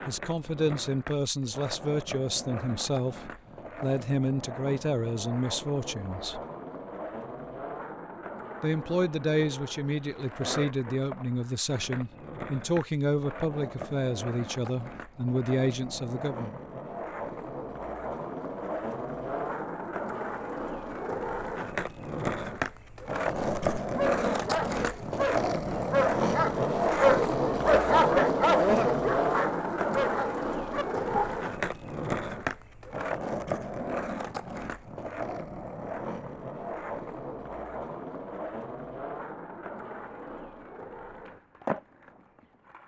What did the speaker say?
His confidence in persons less virtuous than himself led him into great errors and misfortunes. They employed the days which immediately preceded the opening of the session in talking over public affairs with each other and with the agents of the government.